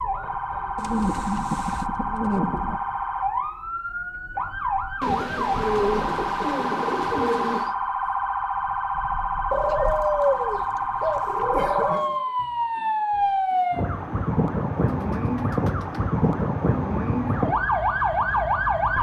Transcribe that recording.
(no speech)